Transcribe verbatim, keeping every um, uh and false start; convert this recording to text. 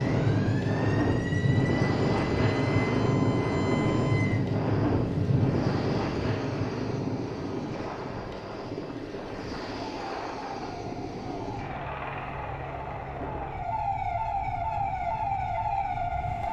(no speech)